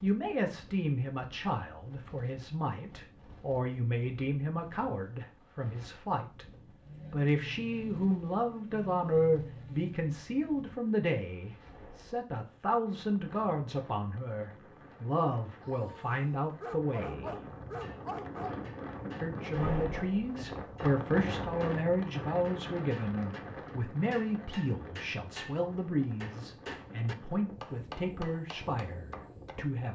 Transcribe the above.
You may esteem him a child for his might, or you may deem him a coward from his flight. But if she whom love doth honor be concealed from the day, set 1,000 guards upon her, love will find out the way. Perch among the trees, where first our marriage vows were given, with merry peal shall swell the breeze, and point with taper spire to heaven.